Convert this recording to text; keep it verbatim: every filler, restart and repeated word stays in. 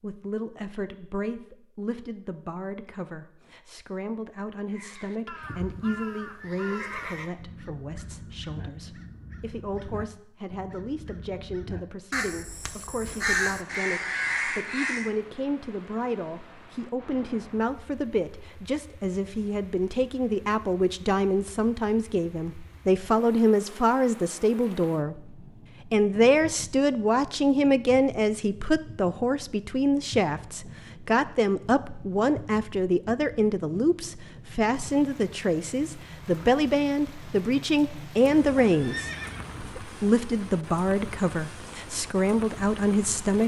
With little effort, Braith lifted the barred cover, scrambled out on his stomach, and easily raised Colette from West's shoulders. If the old horse had had the least objection to the proceeding, of course he could not have done it, but even when it came to the bridle, he opened his mouth for the bit, just as if he had been taking the apple which Diamond sometimes gave him. They followed him as far as the stable door, and there stood watching him again as he put the horse between the shafts, got them up one after the other into the loops, fastened the traces, the belly band, the breeching, and the reins, lifted the barred cover, scrambled out on his stomach,